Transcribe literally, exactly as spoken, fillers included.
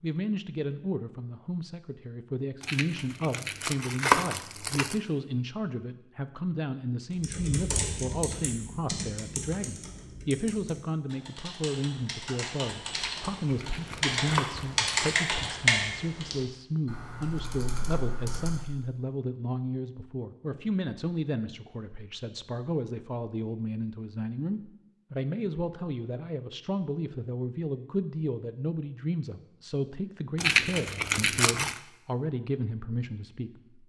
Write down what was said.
We have managed to get an order from the Home Secretary for the exhumation of Chamberlain's body. The officials in charge of it have come down in the same train with us. We're all sitting across there at the Dragon. The officials have gone to make the proper arrangements with your authority. Coffin was packed with granite surface, tightly fixed down. The surface lay smooth, understood, level, as some hand had leveled it long years before. For a few minutes, only then, Mister Quarterpage, said Spargo as they followed the old man into his dining room. But I may as well tell you that I have a strong belief that they'll reveal a good deal that nobody dreams of. So take the greatest care of it, Mister Already given him permission to speak.